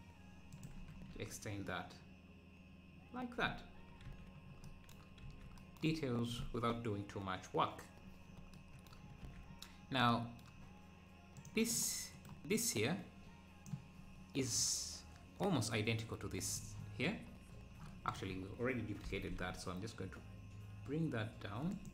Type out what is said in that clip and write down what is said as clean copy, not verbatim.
extend that like that. Details without doing too much work. Now this here is almost identical to this here. Actually, we already duplicated that, so I'm just going to bring that down